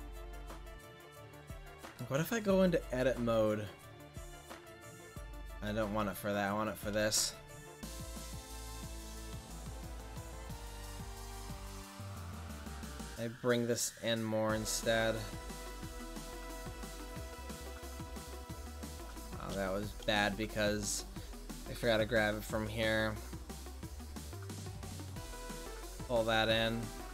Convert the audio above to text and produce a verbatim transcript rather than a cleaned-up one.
What if I go into edit mode? I don't want it for that, I want it for this. I bring this in more instead. Oh, that was bad because I forgot to grab it from here. Pull that in.